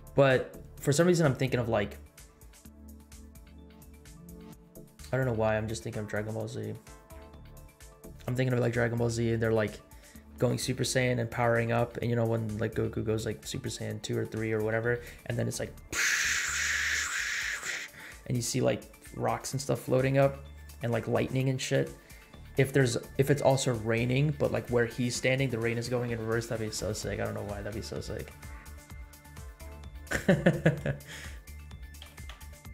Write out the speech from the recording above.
But for some reason, I'm thinking of like, I don't know why, I'm just thinking of Dragon Ball Z. I'm thinking of like Dragon Ball Z, and they're like going Super Saiyan and powering up, and you know when like Goku goes like Super Saiyan 2 or 3 or whatever, and then it's like, and you see like rocks and stuff floating up, and like lightning and shit. If it's also raining, but like where he's standing, the rain is going in reverse, that'd be so sick. I don't know why, that'd be so sick.